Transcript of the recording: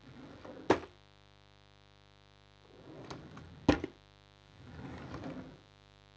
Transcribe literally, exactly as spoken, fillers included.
(no speech)